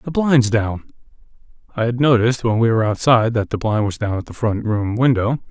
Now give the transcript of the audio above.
"The blind's down." I had noticed when we were outside that the blind was down at the front room window.